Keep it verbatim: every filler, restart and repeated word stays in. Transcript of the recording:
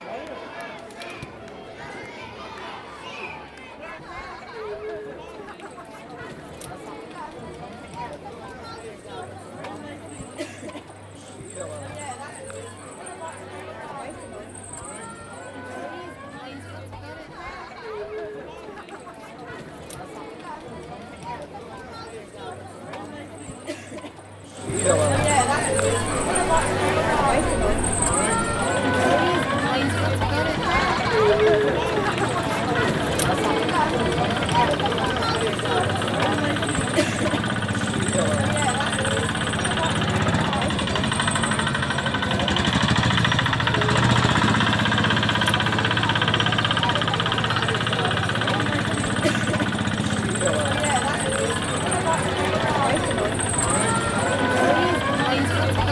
(no speech)